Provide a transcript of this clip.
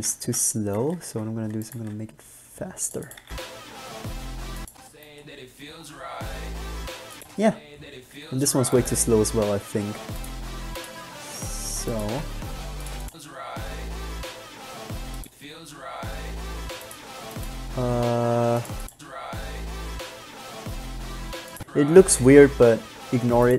It's too slow, so what I'm gonna do is I'm gonna make it faster. Yeah, and this one's way too slow as well, I think. So it looks weird, but ignore it.